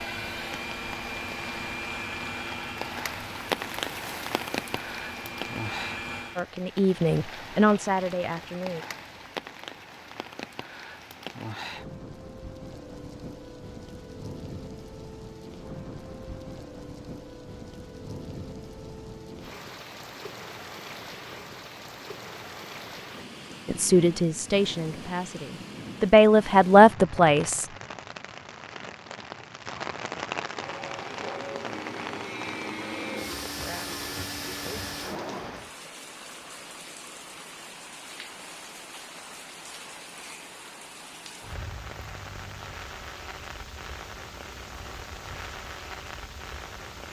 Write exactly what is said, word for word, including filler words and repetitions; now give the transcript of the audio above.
Work in the evening and on Saturday afternoon. It suited to his station and capacity. The bailiff had left the place.